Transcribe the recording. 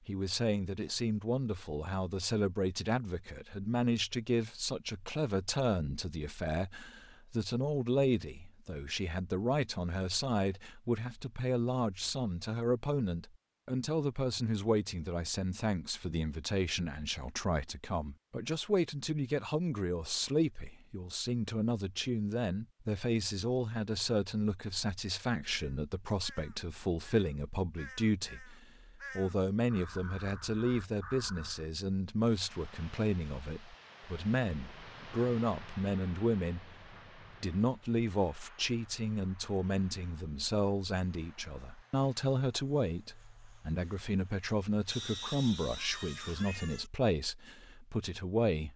He was saying that it seemed wonderful how the celebrated advocate had managed to give such a clever turn to the affair that an old lady, though she had the right on her side, would have to pay a large sum to her opponent. And tell the person who's waiting that I send thanks for the invitation and shall try to come. But just wait until you get hungry or sleepy. You'll sing to another tune then." Their faces all had a certain look of satisfaction at the prospect of fulfilling a public duty, although many of them had had to leave their businesses and most were complaining of it. But men, grown-up men and women, did not leave off cheating and tormenting themselves and each other. "I'll tell her to wait." And Agrafena Petrovna took a crumb brush, which was not in its place, put it away,